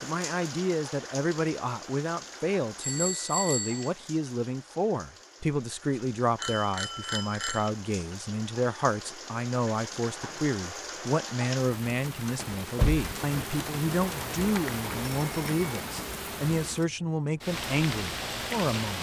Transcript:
My idea is that everybody ought, without fail, to know solidly what he is living for. People discreetly drop their eyes before my proud gaze, and into their hearts I know I force the query, what manner of man can this mortal be? Find people who don't do anything won't believe this, and the assertion will make them angry for a moment.